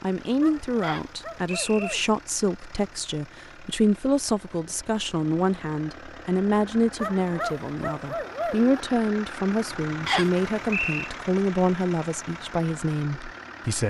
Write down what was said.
I'm aiming throughout at a sort of shot silk texture between philosophical discussion on the one hand and imaginative narrative on the other. Being returned from her swing, she made her complaint, calling upon her lovers each by his name. He said,